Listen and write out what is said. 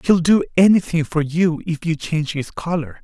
He'll do anything for you if you change his color.